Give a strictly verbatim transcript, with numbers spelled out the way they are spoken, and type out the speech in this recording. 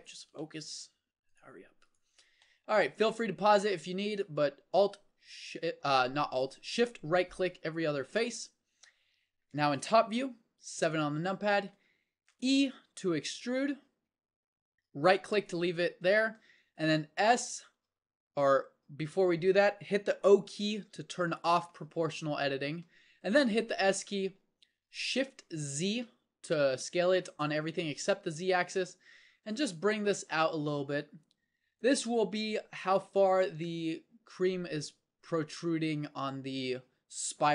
Just focus. Hurry up. All right, feel free to pause it if you need, but Alt, sh uh, not Alt, Shift right click every other face. Now in top view, seven on the numpad, E to extrude, right click to leave it there, and then S, or before we do that, hit the O key to turn off proportional editing, and then hit the S key, Shift Z to scale it on everything except the Z axis, and just bring this out a little bit. This will be how far the cream is protruding on the spiral.